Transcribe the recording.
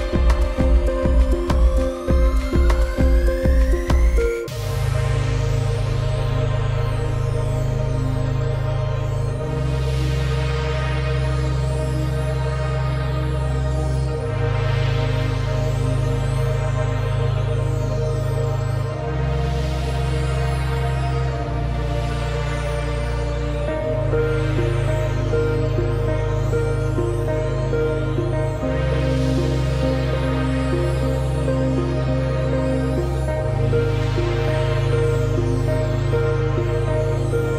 (no speech)